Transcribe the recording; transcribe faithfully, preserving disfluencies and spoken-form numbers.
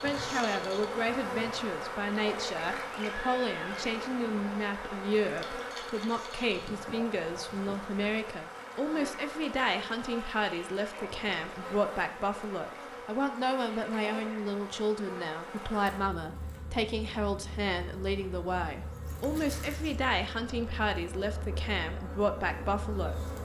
French, however, were great adventurers by nature, and Napoleon, changing the map of Europe, could not keep his fingers from North America. Almost every day, hunting parties left the camp and brought back buffalo. "I want no one but my own little children now," replied Mama, taking Harold's hand and leading the way. Almost every day, hunting parties left the camp and brought back buffalo.